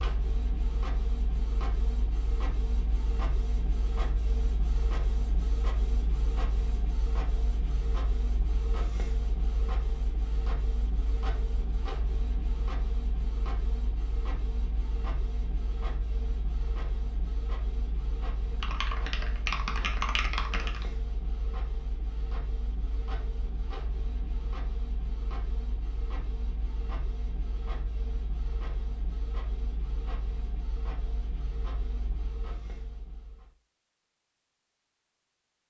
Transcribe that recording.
(no speech)